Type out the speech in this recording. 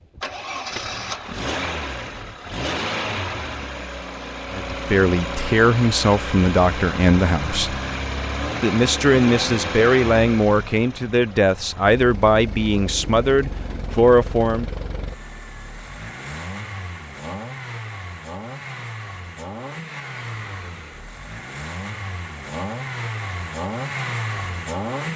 Barely tear himself from the doctor and the house. Mr. and Mrs. Barry Langmore came to their deaths either by being smothered, chloroformed,